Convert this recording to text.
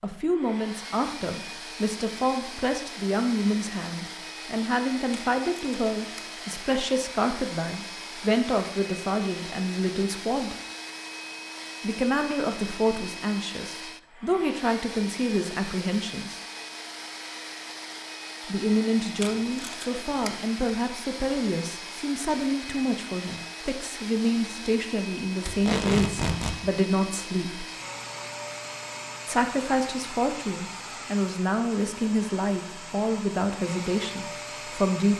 A few moments after, Mr. Fogg pressed the young woman's hand, and having confided to her his precious carpet bag, went off with the sergeant and his little squad. The commander of the fort was anxious, though he tried to conceal his apprehensions. The imminent journey, so far and perhaps so perilous, seemed suddenly too much for him. Fix remained stationary in the same place, but did not sleep. Sacrificed his fortune, and was now risking his life, all without hesitation, from duty